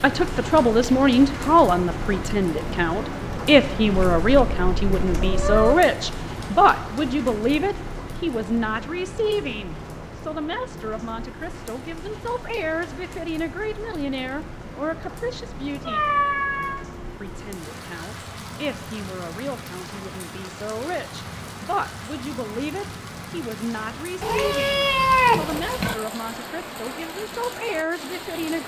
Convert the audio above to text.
I took the trouble this morning to call on the pretended count. If he were a real count, he wouldn't be so rich. But, would you believe it? He was not receiving. So the master of Monte Cristo gives himself airs befitting a great millionaire or a capricious beauty. Pretended count. If he were a real count, he wouldn't be so rich. But, would you believe it? He was not receiving. So the master of Monte Cristo gives himself airs befitting a